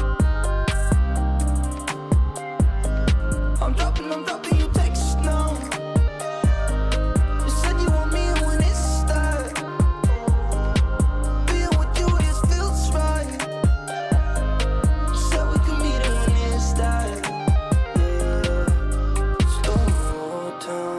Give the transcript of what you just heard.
I'm dropping you text now. You said you want me when it's that. Being with you just feels right. You said we could meet it when it's that. Yeah, slow time.